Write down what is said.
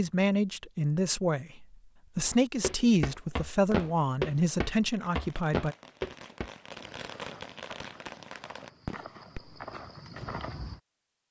is managed in this way. The snake is teased with the feather wand and his attention occupied by